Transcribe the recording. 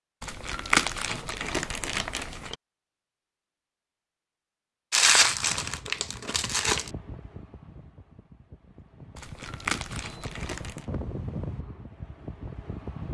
(no speech)